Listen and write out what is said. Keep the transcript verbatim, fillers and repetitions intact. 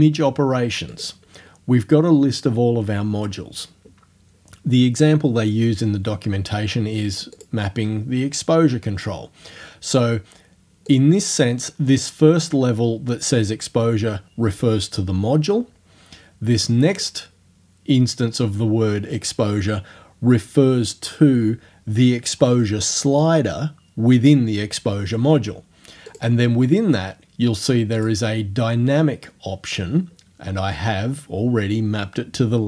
Image operations. We've got a list of all of our modules. The example they use in the documentation is mapping the exposure control. So in this sense, this first level that says exposure refers to the module. This next instance of the word exposure refers to the exposure slider within the exposure module. And then within that, you'll see there is a dynamic option, and I have already mapped it to the